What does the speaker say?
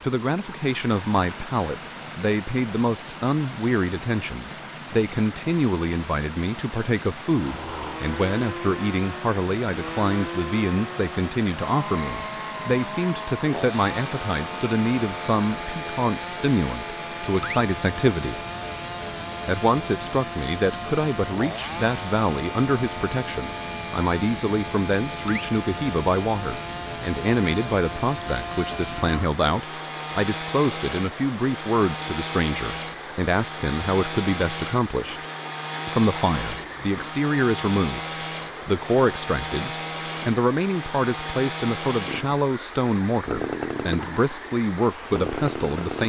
To the gratification of my palate, they paid the most unwearied attention. They continually invited me to partake of food, and when, after eating heartily, I declined the viands they continued to offer me, they seemed to think that my appetite stood in need of some piquant stimulant to excite its activity. At once it struck me that could I but reach that valley under his protection, I might easily from thence reach Nukuheva by water, and animated by the prospect which this plan held out, I disclosed it in a few brief words to the stranger, and asked him how it could be best accomplished. From the fire, the exterior is removed, the core extracted, and the remaining part is placed in a sort of shallow stone mortar, and briskly worked with a pestle of the same